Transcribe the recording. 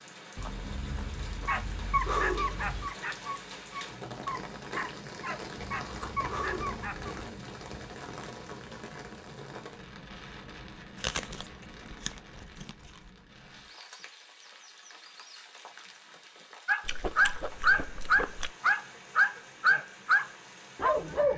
(no speech)